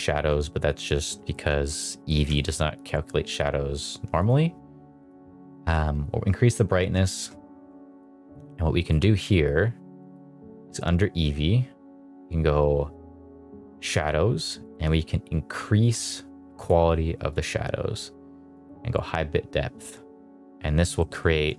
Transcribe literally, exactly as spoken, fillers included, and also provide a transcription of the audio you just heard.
shadows, but that's just because Eevee does not calculate shadows normally. Um, we'll increase the brightness. And what we can do here is under Eevee, we can go shadows, and we can increase quality of the shadows and go high bit depth. And this will create